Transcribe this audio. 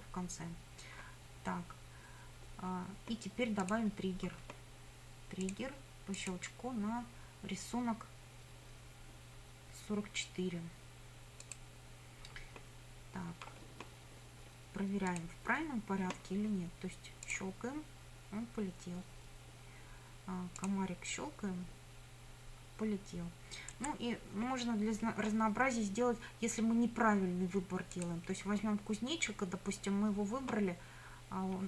в конце. Так, и теперь добавим триггер. Триггер по щелчку на рисунок 44. Так, проверяем, в правильном порядке или нет. То есть щелкаем, он полетел. Комарик щелкаем, полетел. Ну и можно для разнообразия сделать, если мы неправильный выбор делаем. То есть возьмем кузнечика, допустим, мы его выбрали, а